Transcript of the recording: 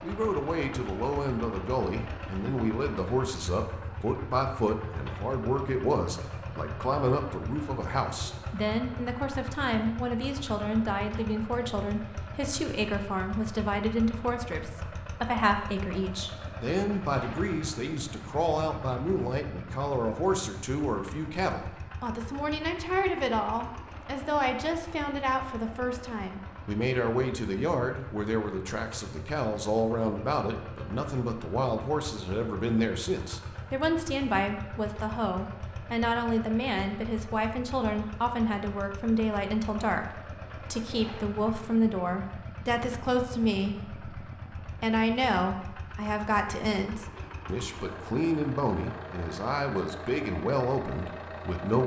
We rode away to the low end of the gully, and then we led the horses up, foot by foot, and hard work it was, like climbing up the roof of a house. Then, in the course of time, one of these children died, leaving 4 children. His 2-acre farm was divided into 4 strips, of a half-acre each. Then, by degrees, they used to crawl out by moonlight and collar a horse or 2 or a few cattle. Oh, this morning I'm tired of it all, as though I just found it out for the first time. We made our way to the yard, where there were the tracks of the cows all round about it, but nothing but the wild horses had ever been there since. Their one standby was the hoe, and not only the man, but his wife and children often had to work from daylight until dark to keep the wolf from the door. Death is close to me, and I know I have got to end. But clean and bony, and his eye was big and well opened, with no